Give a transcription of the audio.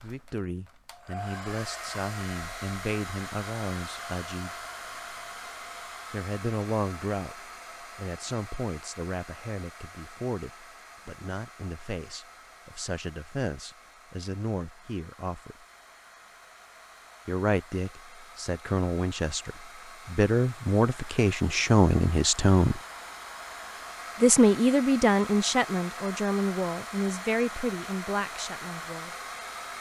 victory, and he blessed Sahim and bade him arouse Ajib. There had been a long drought, and at some points the Rappahannock could be forded, but not in the face of such a defense as the North here offered. "You're right, Dick," said Colonel Winchester, bitter mortification showing in his tone. "This may either be done in Shetland or German wool, and is very pretty in black Shetland wool."